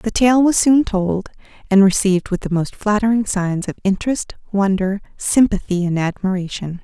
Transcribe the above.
The tale was soon told, and received with the most flattering signs of interest, wonder, sympathy, and admiration.